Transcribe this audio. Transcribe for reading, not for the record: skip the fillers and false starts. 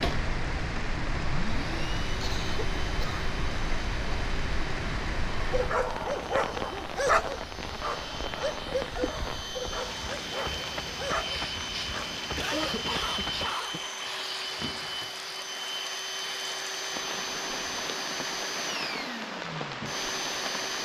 (no speech)